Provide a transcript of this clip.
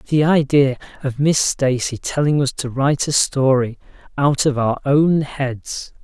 The idea of Miss Stacy telling us to write a story out of our own heads